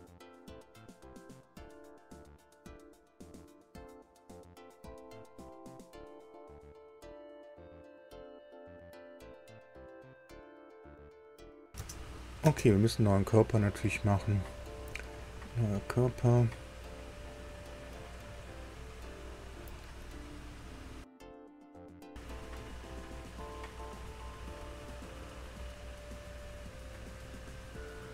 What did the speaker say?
Okay, wir müssen einen neuen Körper natürlich machen. Neuer Körper.